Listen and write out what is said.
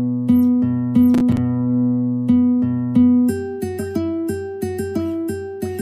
(no speech)